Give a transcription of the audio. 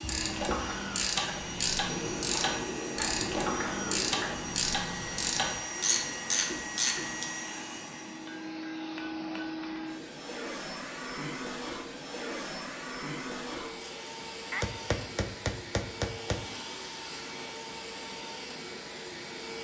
(no speech)